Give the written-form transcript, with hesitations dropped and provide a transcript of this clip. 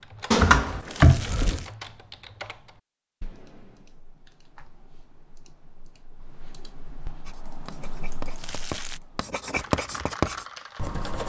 (no speech)